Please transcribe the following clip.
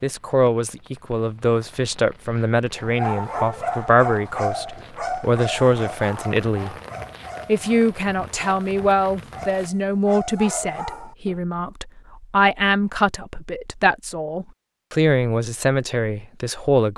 This coral was the equal of those fished up from the Mediterranean off the Barbary coast, or the shores of France and Italy. "If you cannot tell me, well, there's no more to be said," he remarked. "I am cut up a bit, that's all." Clearing was a cemetery, this hole a